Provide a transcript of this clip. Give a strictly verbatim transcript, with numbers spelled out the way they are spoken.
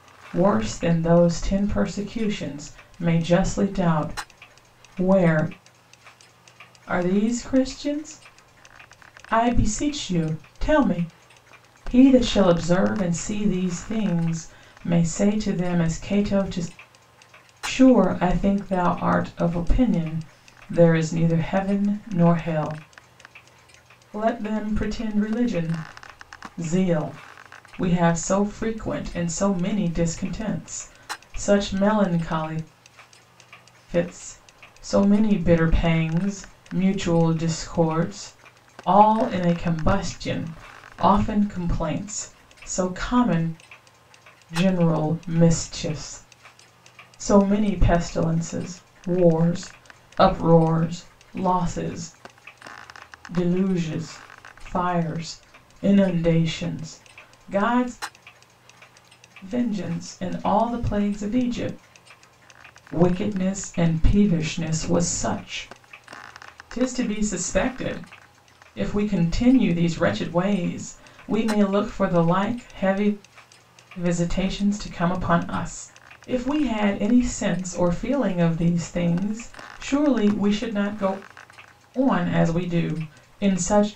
worse than those ten persecutions, may justly doubt, where are these Christians? I beseech you, tell me. He that shall observe and see these things may say to them as Cato to Sure, I think thou art of opinion, there is neither heaven nor hell. Let them pretend religion, zeal. We have so frequent and so many discontents, such melancholy fits, so many bitter pangs, mutual discords, all in a combustion, often complaints, so common general mischiefs, so many pestilences, wars, uproars, losses, deluges, fires, inundations, God's vengeance, and all the plagues of Egypt. Wickedness and peevishness was such. 'Tis to be suspected, if we continue these wretched ways, we may look for the like heavy visitations to come upon us. If we had any sense or feeling of these things, surely we should not go on as we do, in such